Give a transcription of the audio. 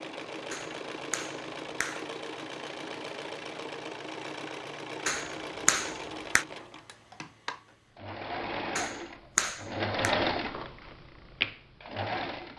(no speech)